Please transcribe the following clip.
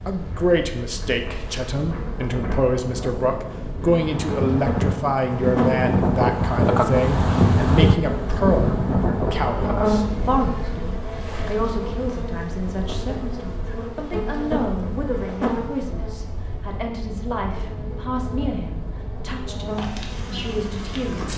A great mistake, Chetan, interposed Mr. Brooke, going into electrifying your land and that kind of thing, and making a pearl of your cowhouse. Forrest, they also kill sometimes in such circumstances. Something unknown, withering and poisonous, had entered his life, passed near him, touched him. She was deteriorating.